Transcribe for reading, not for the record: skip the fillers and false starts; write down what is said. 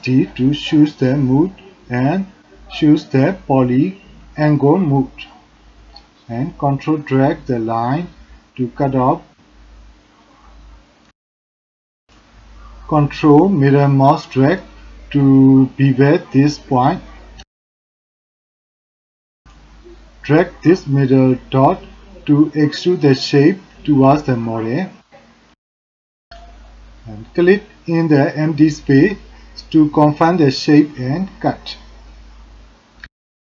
to choose the mode and choose the polygon mode, and control drag the line to cut off. Control mirror mouse drag to pivot this point. Drag this middle dot to extrude the shape towards the model, and click in the empty space to confine the shape and cut.